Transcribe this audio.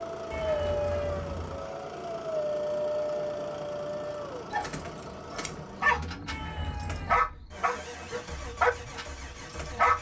(no speech)